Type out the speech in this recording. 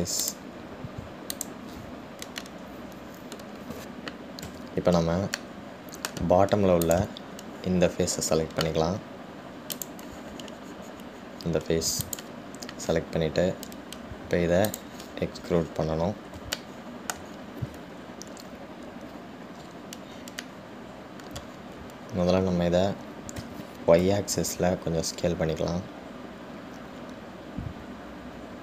இப்போ நம்ம பாட்டமில் உள்ள இந்த ஃபேஸை செலக்ட் பண்ணிக்கலாம். இந்த ஃபேஸ் செலக்ட் பண்ணிவிட்டு இப்போ இதை எக்ஸ்க்ளூட் பண்ணணும். முதல்ல நம்ம இதை y ஆக்சிஸில் கொஞ்சம் ஸ்கேல் பண்ணிக்கலாம்.